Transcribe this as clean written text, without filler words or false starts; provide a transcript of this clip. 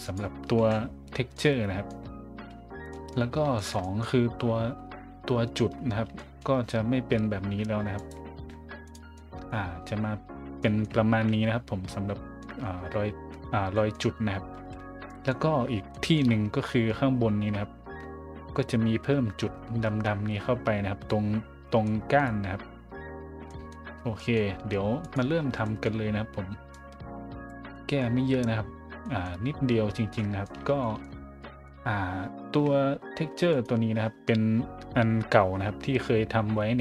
สำหรับตัว texture นะครับแล้วก็2คือตัวจุดนะครับก็จะไม่เป็นแบบนี้แล้วนะครับจะมาเป็นประมาณนี้นะครับผมสำหรับรอยจุดนะครับแล้วก็อีกที่หนึ่งก็คือข้างบนนี้นะครับก็จะมีเพิ่มจุดดำๆนี้เข้าไปนะครับตรงก้านนะครับโอเคเดี๋ยวมาเริ่มทำกันเลยนะครับผมแก้ไม่เยอะนะครับนิดเดียวจริงๆนะครับก็ตัว texture ตัวนี้นะครับเป็นอันเก่านะครับที่เคยทำไว้